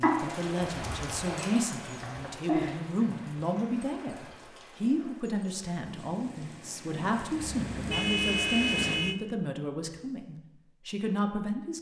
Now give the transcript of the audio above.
that the letter which had so recently been on the table in the room would no longer be there. He who could understand all this would have to assume that Mademoiselle Stangerson knew that the murderer was coming. She could not prevent his